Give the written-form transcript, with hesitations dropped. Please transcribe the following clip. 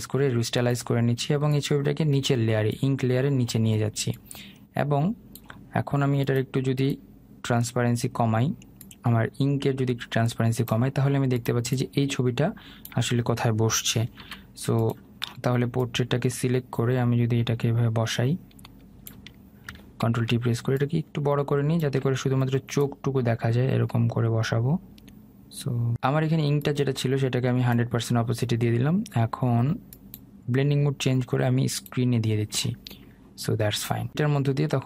করে রিস্টাইলাইজ করে নিচ্ছি এবং এই ছবিটাকে নিচের লেয়ারে ইঙ্ক লেয়ারের নিচে নিয়ে যাচ্ছি এবং এখন আমি এটার একটু যদি ট্রান্সপারেন্সি কমাই, আমার ইঙ্কের যদি একটু ট্রান্সপারেন্সি কমাই, তাহলে আমি দেখতে পাচ্ছি যে এই ছবিটা আসলে কোথায় বসছে। সো তাহলে পোর্ট্রেটটাকে সিলেক্ট করে আমি যদি এটাকে এভাবে বসাই, কন্ট্রোল টি প্রেস করে এটাকে একটু বড় করে নিই যাতে করে শুধুমাত্র চোখটুকু দেখা যায়, এরকম করে বসাবো। সো আমার এখানে ইঙ্কটা যেটা ছিল সেটাকে আমি 100% অপোসিটি দিয়ে দিলাম। এখন ব্লেন্ডিং মোড চেঞ্জ করে আমি স্ক্রিনে দিয়ে দিচ্ছি। So that's fine. এটার মধ্য দিয়ে তখন